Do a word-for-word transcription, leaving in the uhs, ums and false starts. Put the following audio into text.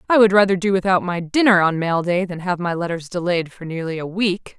I would rather do without my dinner on mail day than have my letters delayed for nearly a week.